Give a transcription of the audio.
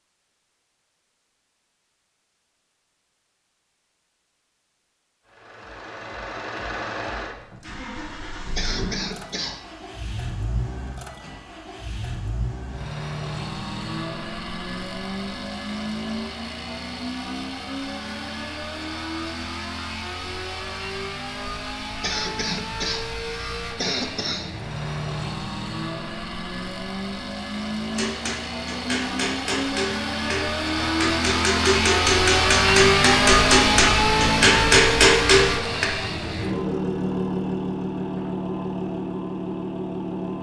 (no speech)